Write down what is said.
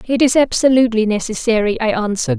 It is absolutely necessary, I answered.